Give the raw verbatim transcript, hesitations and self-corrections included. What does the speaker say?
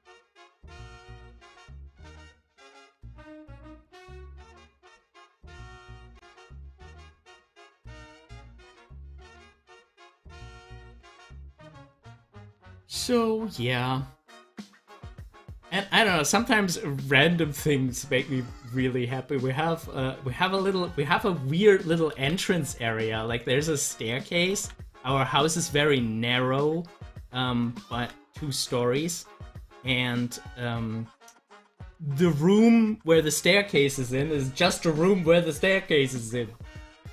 So, yeah. And I don't know, sometimes random things make me really happy. We have uh, we have a little, we have a weird little entrance area. Like, there's a staircase. Our house is very narrow, um, but two stories. And um, the room where the staircase is in is just a room where the staircase is in.